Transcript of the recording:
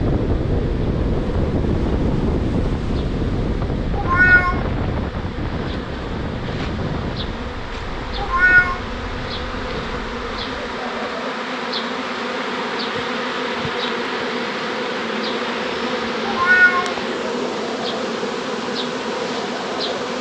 (no speech)